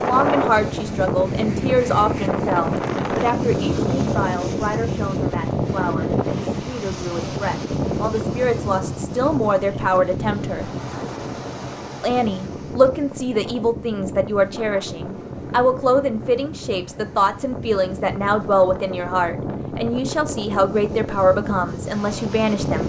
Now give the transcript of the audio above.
Long and hard she struggled, and tears often fell, but after each new trial, brighter shone the magic flower, and sweeter grew its breath, while the spirits lost still more their power to tempt her. Annie, look and see the evil things that you are cherishing. I will clothe in fitting shapes the thoughts and feelings that now dwell within your heart, and you shall see how great their power becomes, unless you banish them